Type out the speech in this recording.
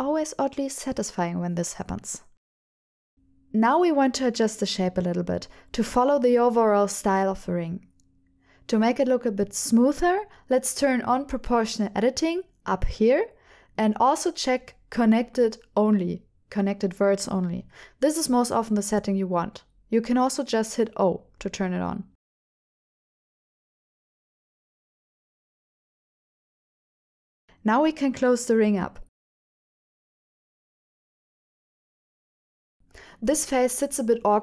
always oddly satisfying when this happens. Now we want to adjust the shape a little bit to follow the overall style of the ring. To make it look a bit smoother, let's turn on proportional editing up here and also check connected words only. This is most often the setting you want. You can also just hit O to turn it on. Now we can close the ring up. This face sits a bit awkward